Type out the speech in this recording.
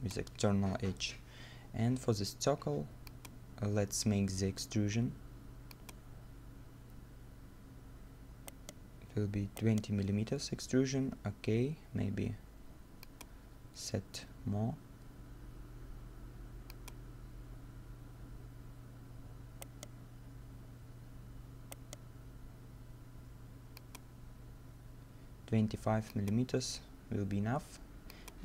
with external edge. And for the circle, let's make the extrusion. It will be 20 millimeters extrusion. Okay, maybe set more. $25 millimeters will be enough.